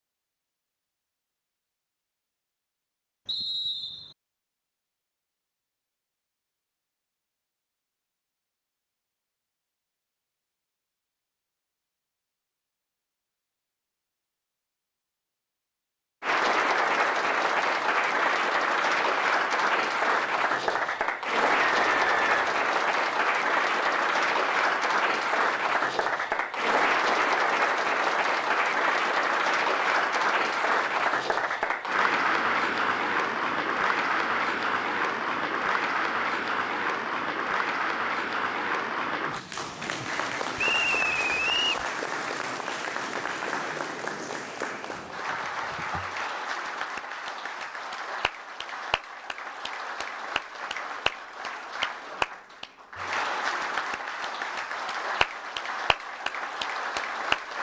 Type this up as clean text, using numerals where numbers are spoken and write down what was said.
(no speech)